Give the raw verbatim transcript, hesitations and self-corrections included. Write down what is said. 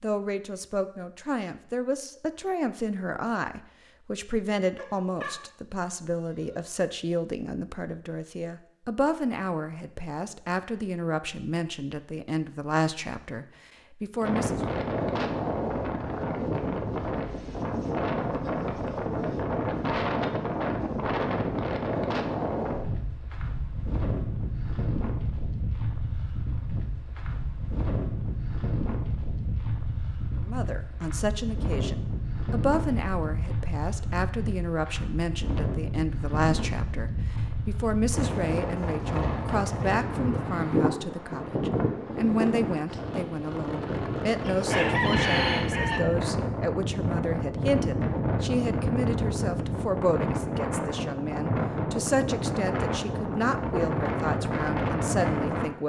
Though Rachel spoke no triumph, there was a triumph in her eye, which prevented almost the possibility of such yielding on the part of Dorothea. Above an hour had passed after the interruption mentioned at the end of the last chapter, before Missus mother on such an occasion. Above an hour had passed after the interruption mentioned at the end of the last chapter, before Missus Ray and Rachel crossed back from the farmhouse to the cottage, and when they went, they went alone. It meant no such foreshadowings as those at which her mother had hinted. She had committed herself to forebodings against this young man, to such extent that she could not wheel her thoughts round and suddenly think well